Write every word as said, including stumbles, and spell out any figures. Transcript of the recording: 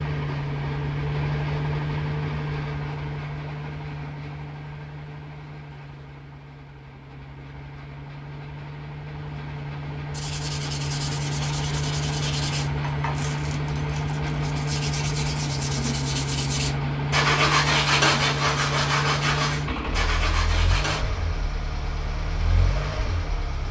(no speech)